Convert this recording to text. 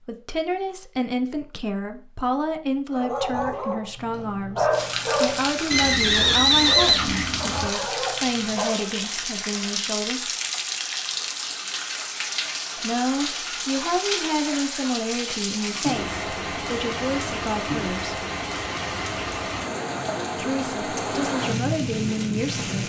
With tenderness and infant care, Paula enveloped her in her strong arms. "I already love you with all my heart," she said, laying her head against her greenly shoulder. "No, you hardly have any similarity in your face," but your voice supplied hers. "Teresa, just as your mother did many years ago.